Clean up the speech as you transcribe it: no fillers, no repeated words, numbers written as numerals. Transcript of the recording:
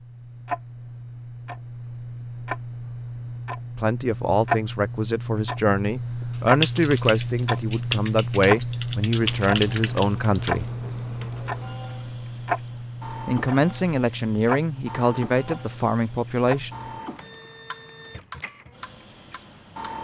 plenty of all things requisite for his journey, earnestly requesting that he would come that way when he returned into his own country. In commencing electioneering, he cultivated the farming population.